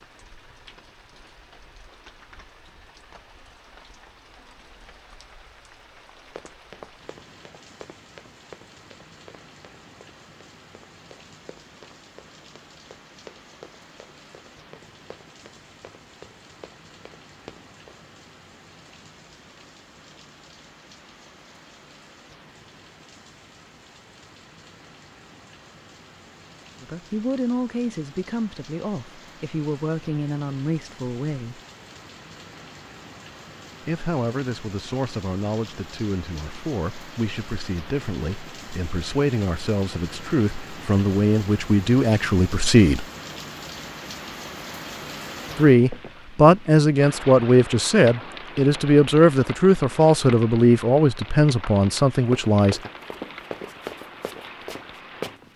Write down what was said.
You would in all cases be comfortably off if you were working in an unwasteful way. If, however, this were the source of our knowledge that 2 and 2 are 4, we should proceed differently in persuading ourselves of its truth from the way in which we do actually proceed. 3. But, as against what we have just said, it is to be observed that the truth or falsehood of a belief always depends upon something which lies